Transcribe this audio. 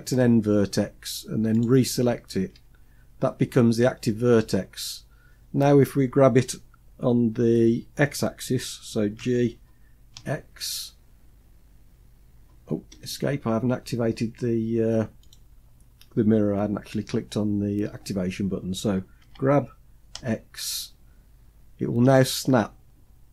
an end vertex and then reselect it, that becomes the active vertex. Now if we grab it on the x-axis, so G, X, oh, escape, I haven't activated the mirror, I hadn't actually clicked on the activation button, so grab X, it will now snap